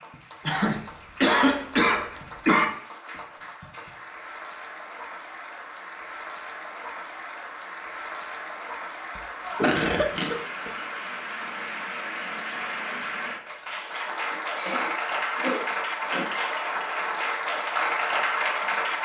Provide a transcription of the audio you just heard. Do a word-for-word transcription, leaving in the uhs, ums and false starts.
(no speech)